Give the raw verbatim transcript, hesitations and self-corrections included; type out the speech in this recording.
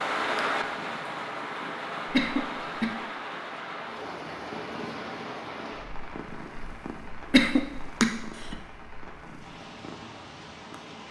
(no speech)